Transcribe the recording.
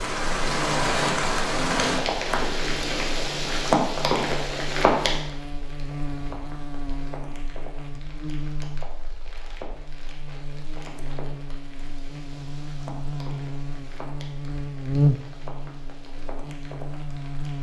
(no speech)